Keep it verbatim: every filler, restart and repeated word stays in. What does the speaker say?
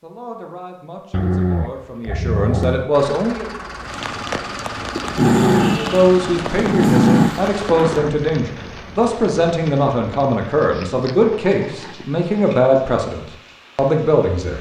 The law derived much of its support from the assurance that it was only those whose patriotism had exposed them to danger, thus presenting the not uncommon occurrence of a good case making a bad precedent. Public buildings there.